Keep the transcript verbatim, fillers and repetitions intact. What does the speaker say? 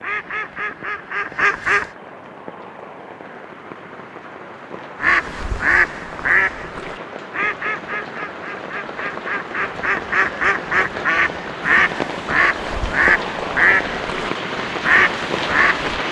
(no speech)